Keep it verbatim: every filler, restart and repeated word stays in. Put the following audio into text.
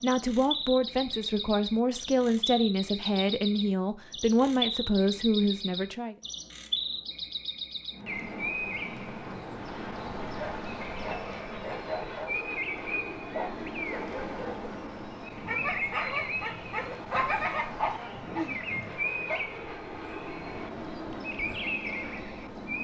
Now to walk board fences requires more skill and steadiness of head and heel than one might suppose who has never tried it.